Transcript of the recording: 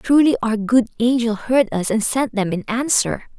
Truly our good angel heard us and sent them in answer.